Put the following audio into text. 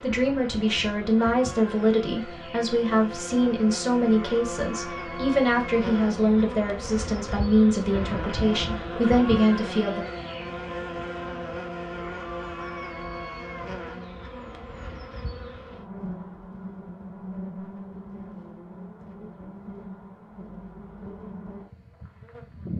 The dreamer, to be sure, denies their validity, as we have seen in so many cases, even after he has learned of their existence by means of the interpretation. We then began to feel that